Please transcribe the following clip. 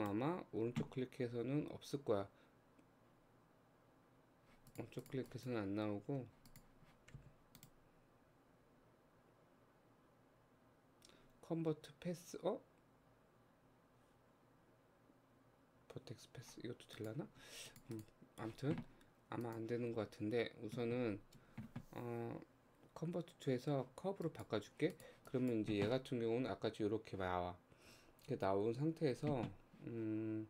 아마 오른쪽 클릭해서는 없을 거야. 오른쪽 클릭해서는 안 나오고, 컨버트 패스, 버텍스 패스 이것도 되려나? 아무튼 아마 안 되는 것 같은데, 우선은 컨버트 투에서 커브로 바꿔줄게. 그러면 이제 얘 같은 경우는 아까 이렇게 나와. 이렇게 나온 상태에서